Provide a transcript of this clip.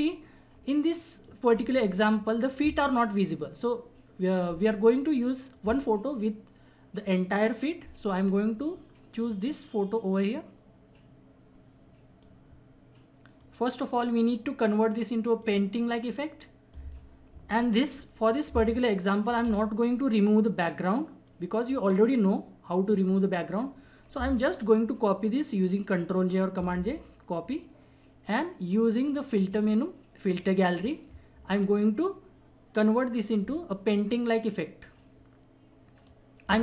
in this particular example, the feet are not visible. So we are going to use one photo with the entire feet. So I'm going to choose this photo over here. First of all, we need to convert this into a painting like effect. And for this particular example, I'm not going to remove the background because you already know how to remove the background. So I'm just going to copy this using Ctrl J or Command J, copy, and using the filter menu, filter gallery, I'm going to convert this into a painting like effect.